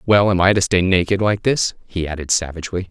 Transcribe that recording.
"Well, am I to stay naked like this?" he added savagely.